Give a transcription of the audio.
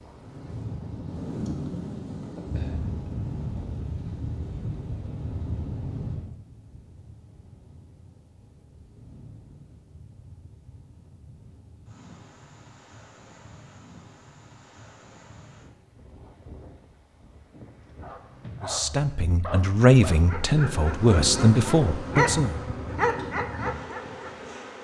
Stamping and raving tenfold worse than before. What's up?